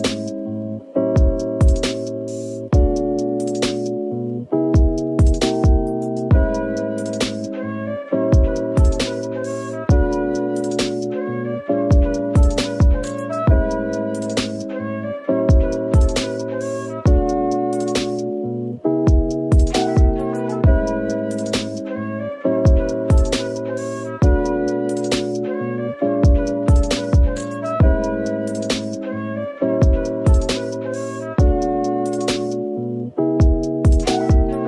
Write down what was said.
(no speech)